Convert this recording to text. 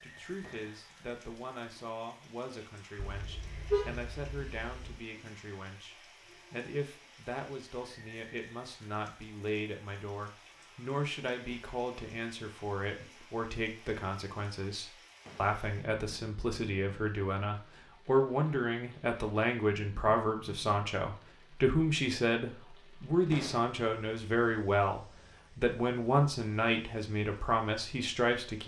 The truth is that the one I saw was a country wench, and I set her down to be a country wench. And if that was Dulcinea, it must not be laid at my door, nor should I be called to answer for it, or take the consequences. Laughing at the simplicity of her duenna, or wondering at the language and proverbs of Sancho, to whom she said, "Worthy Sancho knows very well that when once a knight has made a promise, he strives to keep